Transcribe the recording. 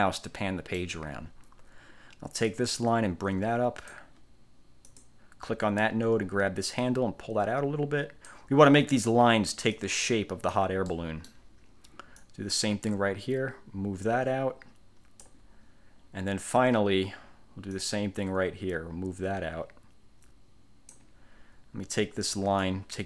mouse to pan the page around. I'll take this line and bring that up. Click on that node and grab this handle and pull that out a little bit. We want to make these lines take the shape of the hot air balloon. Do the same thing right here. Move that out. And then finally, we'll do the same thing right here. Move that out. Let me take this line, take